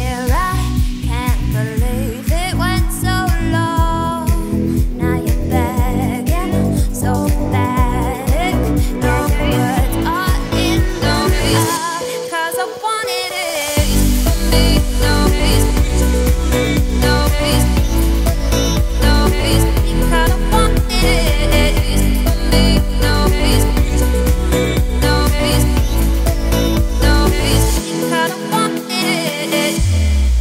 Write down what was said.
(no speech)